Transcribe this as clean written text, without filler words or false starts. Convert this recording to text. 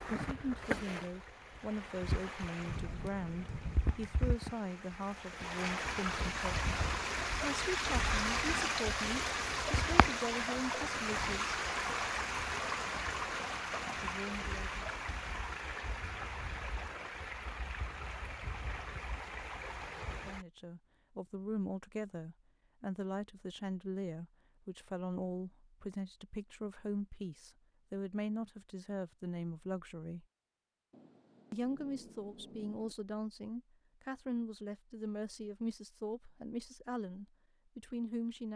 Proceeding to the window, one of those opening into the ground, he threw aside the half of the worn crimson curtain. "My sweet Catherine, do support me. This great together here in possibilities." The room glowed. Furniture of the room altogether, and the light of the chandelier, which fell on all, presented a picture of home peace, though it may not have deserved the name of luxury. The younger Miss Thorpe's being also dancing, Catherine was left to the mercy of Mrs. Thorpe and Mrs. Allen, between whom she now